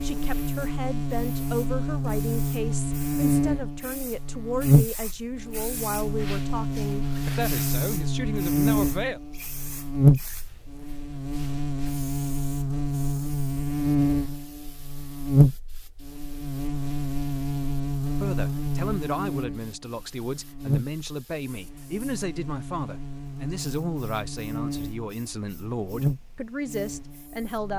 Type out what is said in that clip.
She kept her head bent over her writing case instead of turning it toward me as usual while we were talking. If that is so, his shooting is of no avail. Further, tell him that I will administer Locksley Woods, and the men shall obey me, even as they did my father. And this is all that I say in answer to your insolent lord. Could resist and held out